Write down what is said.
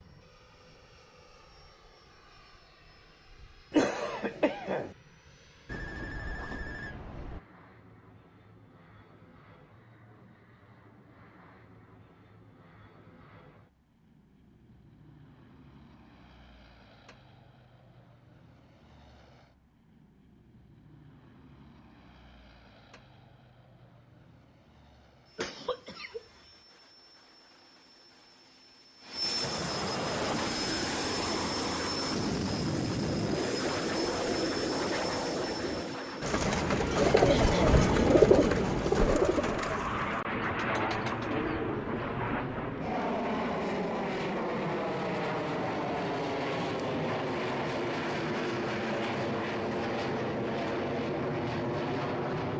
(no speech)